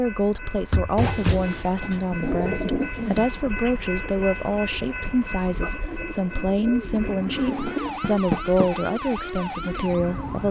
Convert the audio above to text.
Gold plates were also worn fastened on the breast, and as for brooches, they were of all shapes and sizes, some plain, simple, and cheap, some of gold or other expensive material of a